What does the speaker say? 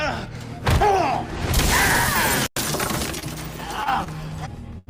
(no speech)